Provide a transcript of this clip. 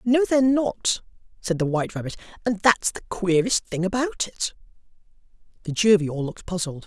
"No, they're not," said the White Rabbit, "and that's the queerest thing about it." The jury all looked puzzled.